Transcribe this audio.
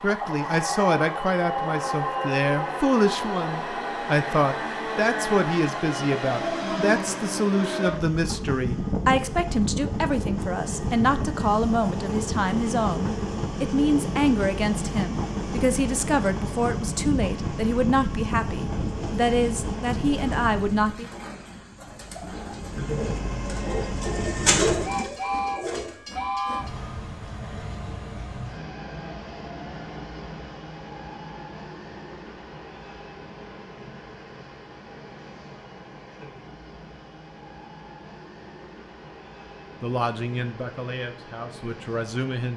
correctly. I saw it. I cried out to myself, there, foolish one. I thought, that's what he is busy about. That's the solution of the mystery. I expect him to do everything for us, and not to call a moment of his time his own. It means anger against him, because he discovered before it was too late that he would not be happy. That is, that he and I would not be... The lodging in Bakaleev's house, which Razumihin